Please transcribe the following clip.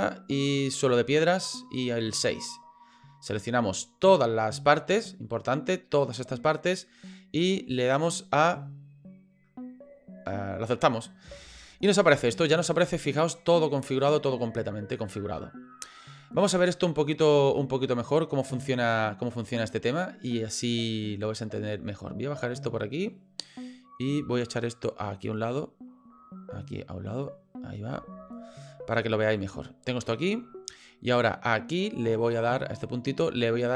y suelo de piedras y el 6. Seleccionamos todas las partes, importante, todas estas partes, y le damos a... lo aceptamos. Y nos aparece esto, ya nos aparece, fijaos, todo configurado, todo completamente configurado. Vamos a ver esto un poquito mejor, cómo funciona este tema, y así lo vais a entender mejor. Voy a bajar esto por aquí y voy a echar esto aquí a un lado. Aquí a un lado, ahí va, para que lo veáis mejor. Tengo esto aquí y ahora aquí le voy a dar, a este puntito, le voy a dar